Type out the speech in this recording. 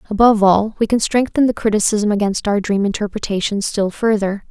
Above all, we can strengthen the criticism against our dream interpretation still further.